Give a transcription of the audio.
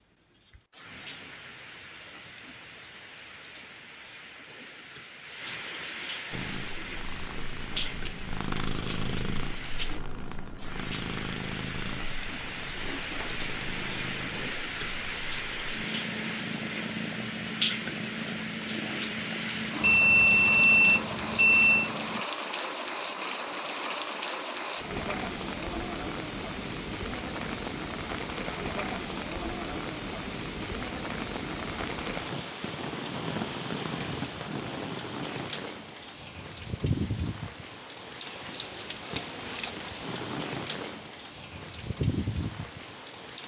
(no speech)